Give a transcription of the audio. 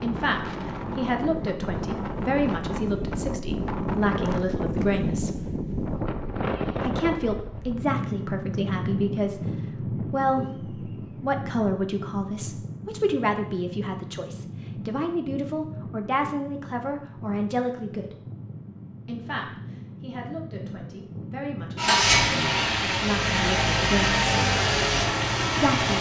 In fact, he had looked at 20 very much as he looked at 60, lacking a little of the grayness. I can't feel exactly perfectly happy because, well, what color would you call this? Which would you rather be if you had the choice? Divinely beautiful, or dazzlingly clever, or angelically good? In fact, he had looked at 20 very much as he looked at 60, lacking a little of the grayness. Exactly.